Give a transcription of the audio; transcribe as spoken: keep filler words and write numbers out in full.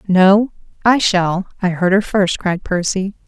No, I shall. I heard her first, cried Percy.